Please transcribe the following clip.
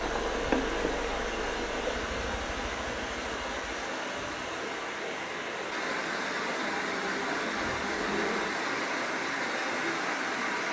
(no speech)